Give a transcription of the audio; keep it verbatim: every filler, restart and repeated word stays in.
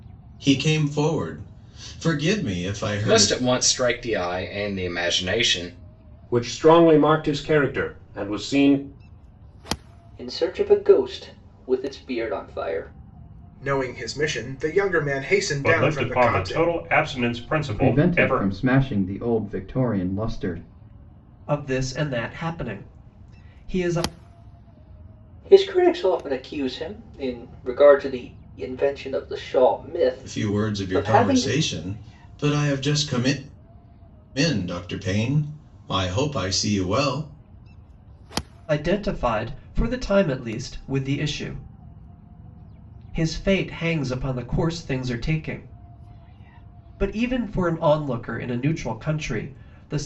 He came forward. Forgive me if I heard... Must at once strike the eye and the imagination. Which strongly marked his character, and was seen... in search of a ghost, with its beard on fire. Knowing his mission, the younger man hastened but down from the cockpit. The total abstinence principle prevented ever... from smashing the old Victorian luster. Of this and that happening. He is a... His critics often accuse him, in regard to the invention of the Shaw myth... A few words of your of conversation, having... but I have just come in, in, Doctor Payne. I hope I see you well. Identified, for the time at least, with the issue. His fate hangs upon the course things are taking. But even for an onlooker in a neutral country,